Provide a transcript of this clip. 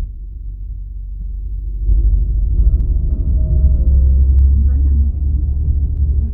(no speech)